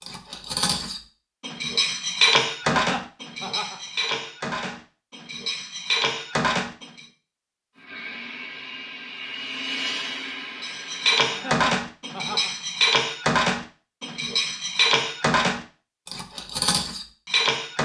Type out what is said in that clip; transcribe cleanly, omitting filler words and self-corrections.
(no speech)